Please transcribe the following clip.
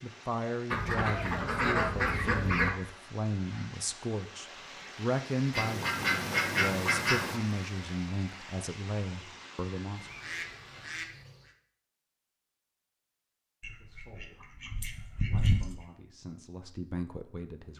The fiery dragon, fearful fiend with flame, was scorched, reckoned by it, was 50 measures in length as it lay for the monster. Life from body, since lusty banquet waited his